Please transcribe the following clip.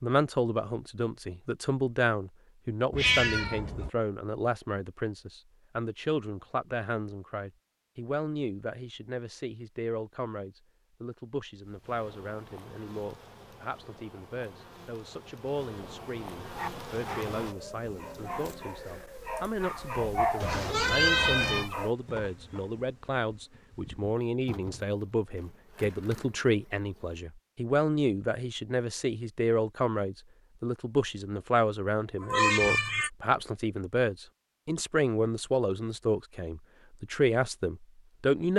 The man told about Humpty Dumpty, that tumbled down, who notwithstanding came to the throne, and at last married the princess. And the children clapped their hands and cried. He well knew that he should never see his dear old comrades, the little bushes and the flowers around him, any more, perhaps not even the birds. There was such a bawling and screaming, the fir tree alone was silent, and thought to himself, am I not to bawl with the rain, neither the sunbeams, nor the birds, nor the red clouds, which morning and evening sailed above him, gave the little tree any pleasure. He well knew that he should never see his dear old comrades, the little bushes and the flowers around him, any more, perhaps not even the birds. In spring, when the swallows and the storks came, the tree asked them, don't you